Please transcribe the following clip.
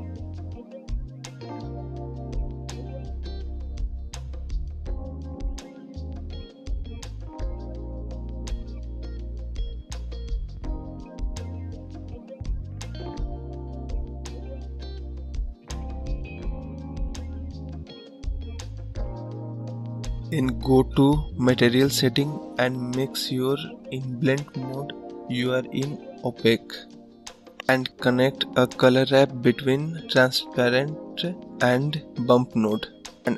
In go to material setting and make sure in blend mode you are in opaque, and connect a color wrap between transparent and bump node, and